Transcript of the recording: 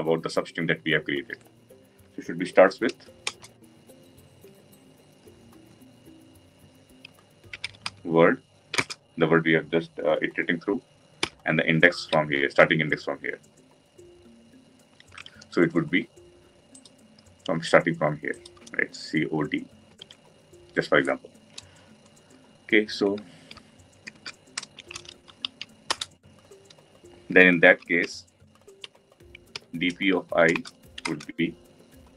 about the substring that we have created. So should be starts with word, the word we have just iterating through, and the index from here, starting index from here. So it would be starting from here, right? COD, just for example. Okay, so then in that case, dp of I would be